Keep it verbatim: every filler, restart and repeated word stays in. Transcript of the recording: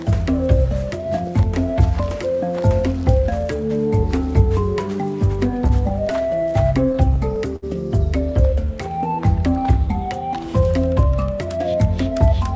(no speech)